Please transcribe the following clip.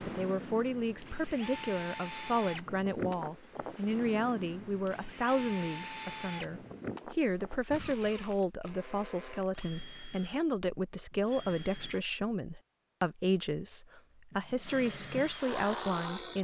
but they were 40 leagues perpendicular of solid granite wall, and in reality we were 1,000 leagues asunder. Here the professor laid hold of the fossil skeleton and handled it with the skill of a dexterous showman. Of ages, a history scarcely outlined in